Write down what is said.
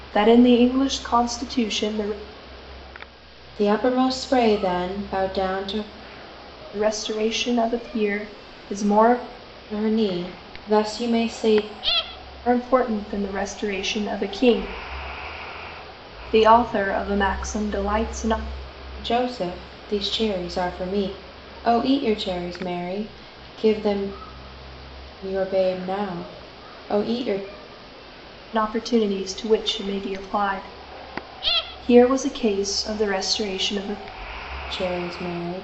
that in the English Constitution the uppermost spray then bowed down to the restoration of a peer is more than her knee. Thus you may say more important than the restoration of a king. The author of a maxim delights in Joseph, these cherries are for me. Oh, eat your cherries, Mary, give them your babe now. Oh, eat your opportunities to which it may be applied. Here was a case of the restoration of the cherries, Mary.